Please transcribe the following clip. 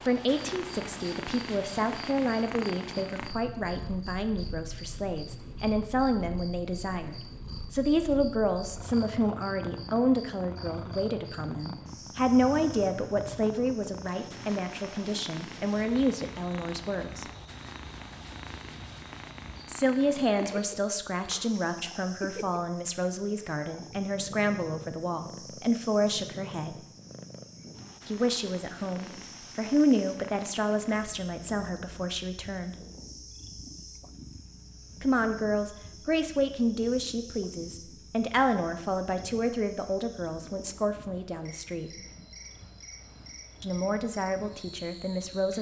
For in 1860, the people of South Carolina believed they were quite right in buying Negroes for slaves, and in selling them when they desired. So these little girls, some of whom already owned a colored girl who waited upon them, had no idea but what slavery was a right and natural condition, and were amused at Eleanor's words. Sylvia's hands were still scratched and roughed from her fall in Miss Rosalie's garden and her scramble over the wall, and Flora shook her head. He wished she was at home, for who knew but that Estralla's master might sell her before she returned. Come on, girls, Grace Waite can do as she pleases, and Eleanor, followed by 2 or 3 of the older girls, went scornfully down the street. A more desirable teacher than Miss Rosalie